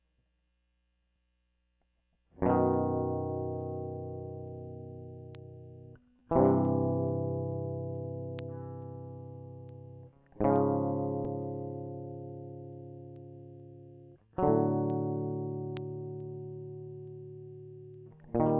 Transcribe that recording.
(no speech)